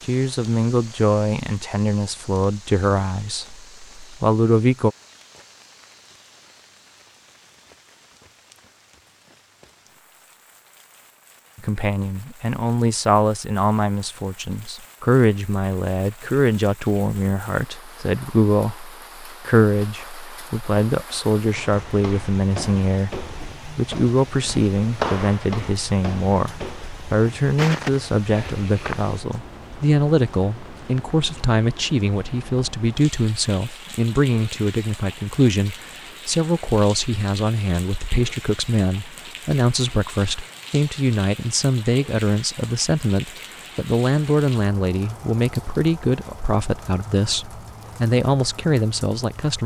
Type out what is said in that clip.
Tears of mingled joy and tenderness flowed to her eyes, while Ludovico companion, and only solace in all my misfortunes. Courage, my lad, courage ought to warm your heart, said Ugo. Courage, replied the soldier sharply with a menacing air, which Ugo, perceiving, prevented his saying more, by returning to the subject of the carousal. The analytical, in course of time achieving what he feels to be due to himself, in bringing to a dignified conclusion several quarrels he has on hand with the pastry cook's men, announces breakfast, came to unite in some vague utterance of the sentiment that the landlord and landlady will make a pretty good profit out of this, and they almost carry themselves like customers.